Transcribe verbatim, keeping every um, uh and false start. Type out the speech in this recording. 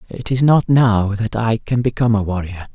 It is not now that I can become a warrior.